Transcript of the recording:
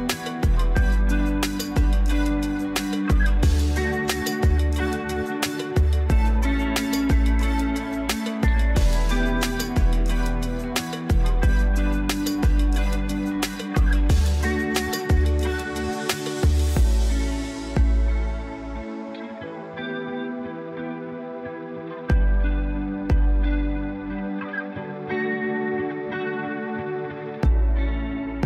(no speech)